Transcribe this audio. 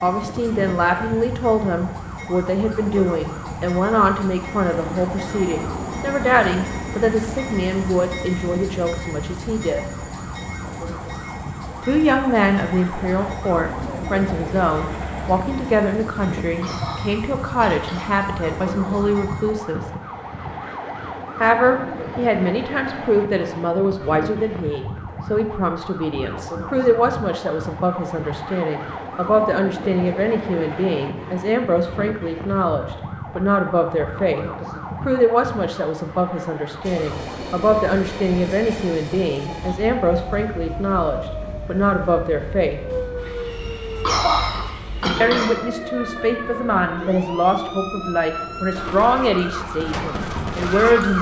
Augustine then laughingly told him what they had been doing, and went on to make fun of the whole proceeding, never doubting but that the sick man would enjoy the joke as much as he did. Two young men of the imperial court, friends of his own, walking together in the country, came to a cottage inhabited by some holy recluses. However, he had many times proved that his mother was wiser than he, so he promised obedience. True, there was much that was above his understanding, above the understanding of any human being, as Ambrose frankly acknowledged, but not above their faith. True, there was much that was above his understanding, above the understanding of any human being, as Ambrose frankly acknowledged, but not above their faith. Bearing witness to his faith as a man that has lost hope of life, when a strong eddy should save him, and words